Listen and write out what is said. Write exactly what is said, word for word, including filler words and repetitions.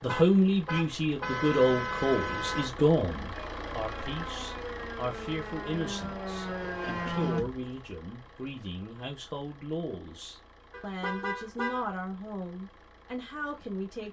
The homely beauty of the good old cause is gone. Our peace, our fearful innocence, and pure religion breeding household laws. Land which is not our home, and how can we take